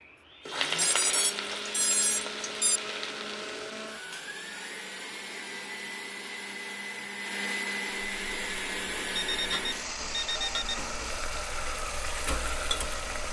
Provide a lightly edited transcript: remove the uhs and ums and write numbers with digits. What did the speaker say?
(no speech)